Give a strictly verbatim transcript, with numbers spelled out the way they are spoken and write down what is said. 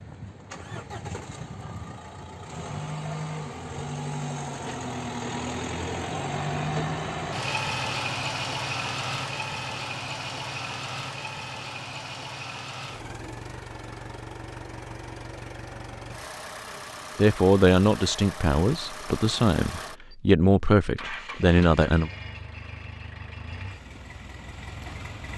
Therefore, they are not distinct powers, but the same, yet more perfect than in other animals.